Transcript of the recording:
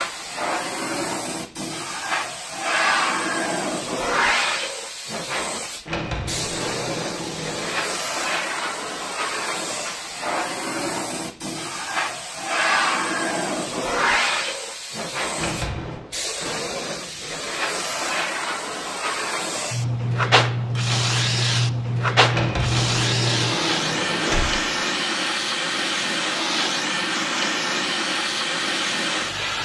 (no speech)